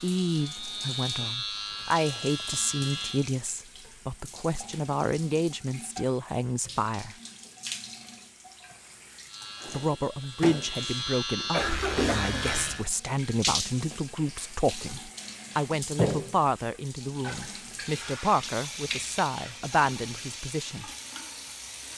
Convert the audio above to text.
Eve, I went on, I hate to seem tedious, but the question of our engagement still hangs fire. The rubber on the bridge had been broken up, and my guests were standing about in little groups talking. I went a little farther into the room. Mr. Parker, with a sigh, abandoned his position.